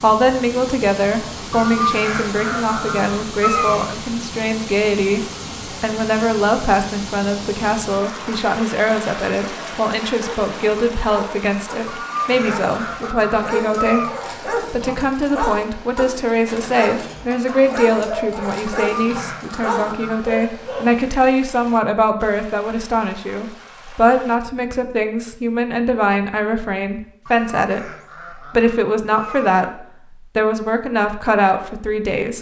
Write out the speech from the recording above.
All then mingle together, forming chains and breaking off again with graceful, unconstrained gaiety. And whenever Love passed in front of the castle, he shot his arrows up at it, while Interest poked gilded pellets against it. "Maybe so," replied Don Quixote. "But to come to the point, what does Teresa say?" "There is a great deal of truth in what you say, niece," returned Don Quixote, "and I could tell you somewhat about birth that would astonish you; but, not to mix up things human and divine, I refrain, fence at it. But if it was not for that, there was work enough cut out for 3 days.